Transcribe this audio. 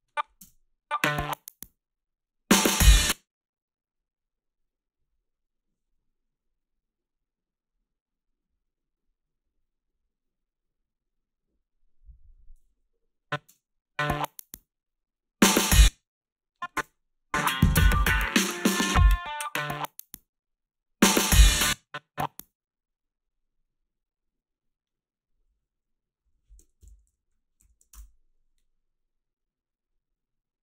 (no speech)